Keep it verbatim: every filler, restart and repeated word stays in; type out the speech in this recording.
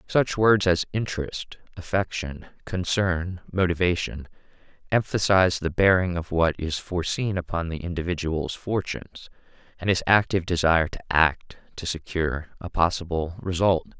Such words as interest, affection, concern, motivation emphasize the bearing of what is foreseen upon the individual's fortunes and his active desire to act to secure a possible result.